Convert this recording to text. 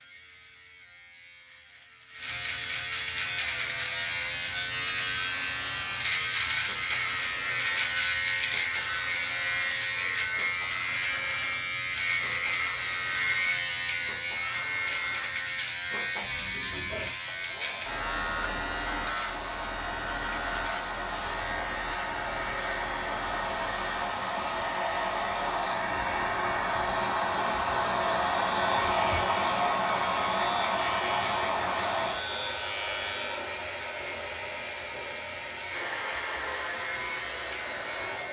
(no speech)